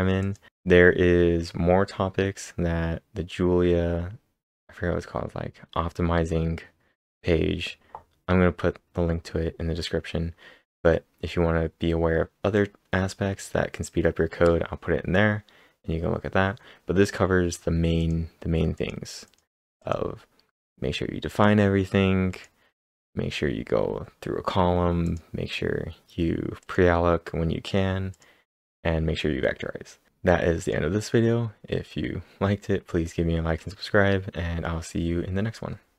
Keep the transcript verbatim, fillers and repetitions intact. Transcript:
in. There is more topics that the Julia, I forget what it's called, like optimizing page. I'm going to put the link to it in the description. But if you want to be aware of other aspects that can speed up your code, I'll put it in there and you can look at that. But this covers the main, the main things of make sure you define everything, make sure you go through a column, make sure you pre-alloc when you can, and make sure you vectorize. That is the end of this video. If you liked it, please give me a like and subscribe, and I'll see you in the next one.